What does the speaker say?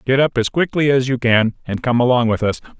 Get up as quickly as you can and come along with us.